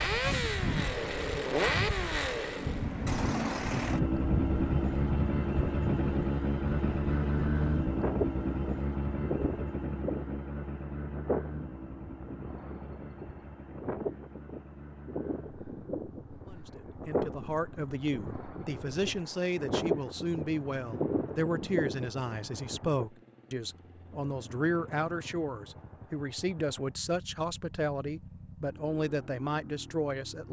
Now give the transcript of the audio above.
Into the heart of the youth. The physicians say that she will soon be well. There were tears in his eyes as he spoke. On those drear outer shores, who received us with such hospitality, but only that they might destroy us at